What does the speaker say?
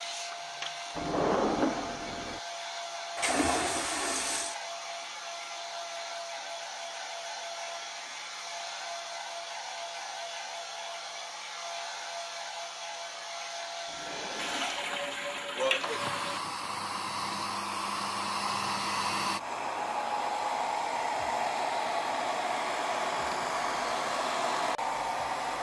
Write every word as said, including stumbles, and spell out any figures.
(no speech)